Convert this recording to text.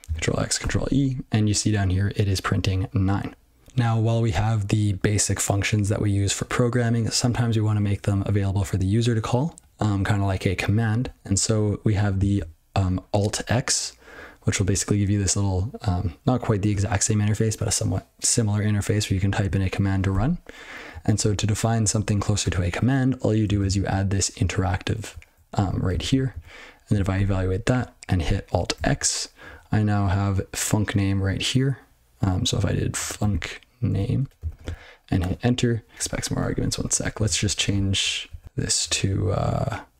Control X, Control E, and you see down here it is printing 9. Now, while we have the basic functions that we use for programming, sometimes we want to make them available for the user to call, kind of like a command. And so we have the Alt X, which will basically give you this little, not quite the exact same interface, but a somewhat similar interface where you can type in a command to run. And so to define something closer to a command, all you do is you add this interactive right here. And then if I evaluate that and hit Alt X, I now have func name right here. So if I did func name and hit enter, expect some more arguments. 1 sec. Let's just change this to